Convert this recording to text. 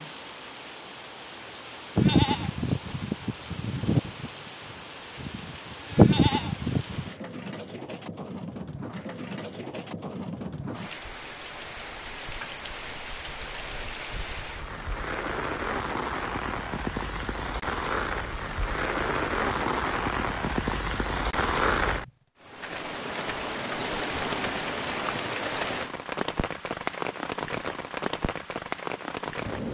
(no speech)